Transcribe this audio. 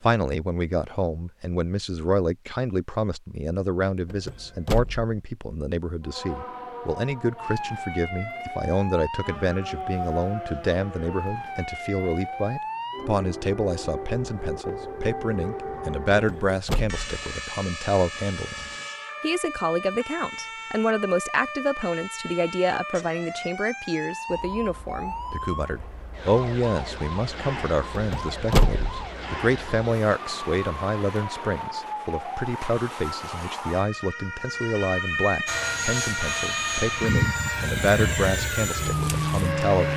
Finally, when we got home, and when Mrs. Roylake kindly promised me another round of visits and more charming people in the neighborhood to see, will any good Christian forgive me if I own that I took advantage of being alone to damn the neighborhood and to feel relieved by it? Upon his table I saw pens and pencils, paper and ink, and a battered brass candlestick with a common tallow candle. He is a colleague of the Count, and one of the most active opponents to the idea of providing the Chamber of Peers with a uniform. Decoud muttered, "Oh yes, we must comfort our friends, the speculators." The great family ark swayed on high leathern springs, full of pretty powdered faces in which the eyes looked intensely alive and black, pens and pencils, paper and ink, and a battered brass candlestick with a common tallow